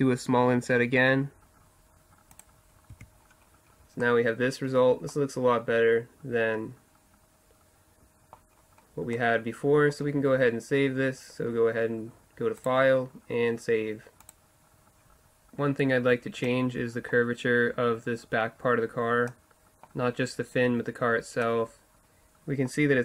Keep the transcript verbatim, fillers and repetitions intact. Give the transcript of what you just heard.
do a small inset again. So now we have this result. This looks a lot better than what we had before, so we can go ahead and save this. So go ahead and go to File and Save. One thing I'd like to change is the curvature of this back part of the car, not just the fin but the car itself. We can see that it's